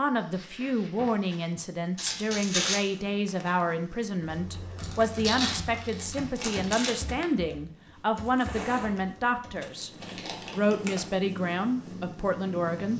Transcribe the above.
One of the few warning incidents during the grey days of our imprisonment was the unexpected sympathy and understanding of one of the government doctors, wrote Miss Betty Graham of Portland, Oregon.